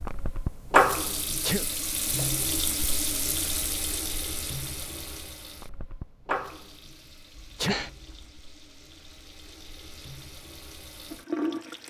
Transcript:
(no speech)